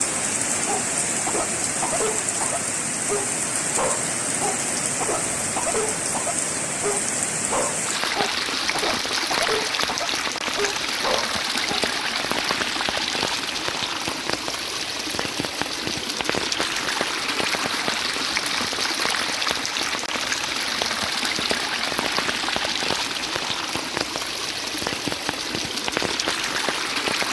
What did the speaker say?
(no speech)